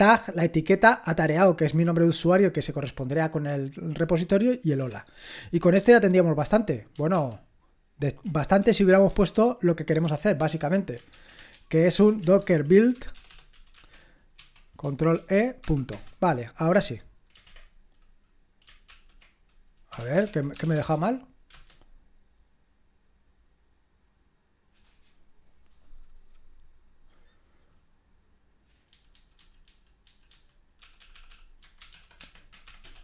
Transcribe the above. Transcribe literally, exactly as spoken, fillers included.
tag, la etiqueta atareado, que es mi nombre de usuario, que se correspondería con el repositorio, y el hola. Y con esto ya tendríamos bastante. Bueno, de, bastante si hubiéramos puesto lo que queremos hacer, básicamente, que es un docker build control E punto. Vale, ahora sí. A ver, ¿qué, qué me he dejado mal?